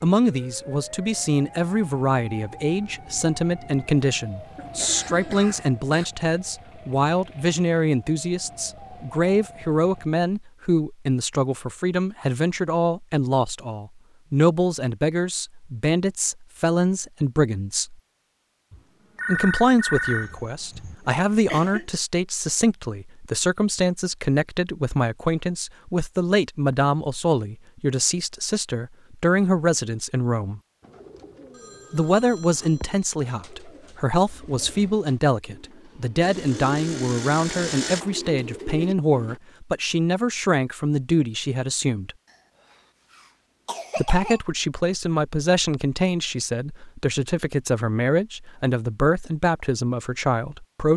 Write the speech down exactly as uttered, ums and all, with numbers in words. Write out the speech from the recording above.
Among these was to be seen every variety of age, sentiment, and condition. Striplings and blanched heads, wild, visionary enthusiasts, grave, heroic men who, in the struggle for freedom, had ventured all and lost all, nobles and beggars, bandits, felons, and brigands. In compliance with your request, I have the honor to state succinctly the circumstances connected with my acquaintance with the late Madame Ossoli, your deceased sister, during her residence in Rome. The weather was intensely hot. Her health was feeble and delicate. The dead and dying were around her in every stage of pain and horror, but she never shrank from the duty she had assumed. The packet which she placed in my possession contained, she said, the certificates of her marriage and of the birth and baptism of her child.